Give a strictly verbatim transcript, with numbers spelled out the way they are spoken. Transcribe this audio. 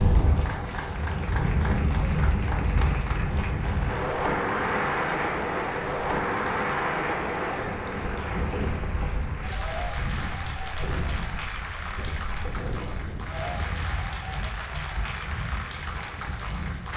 (no speech)